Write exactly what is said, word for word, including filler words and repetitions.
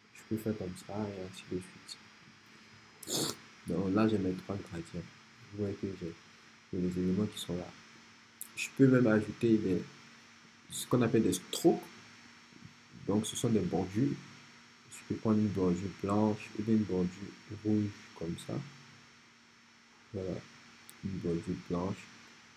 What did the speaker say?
je peux faire comme ça, et ainsi de suite. Donc là, j'ai mes trois gradients. Vous voyez que j'ai les éléments qui sont là. Je peux même ajouter des, ce qu'on appelle des strokes. Donc, ce sont des bordures. Je peux prendre une bordure blanche ou bien une bordure rouge comme ça. Voilà, une bordure blanche.